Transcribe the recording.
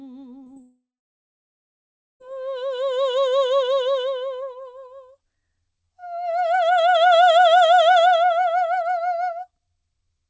(no speech)